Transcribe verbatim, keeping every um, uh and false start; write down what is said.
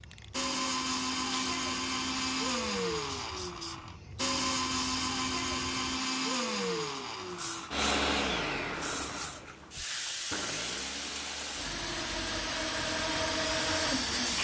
(no speech)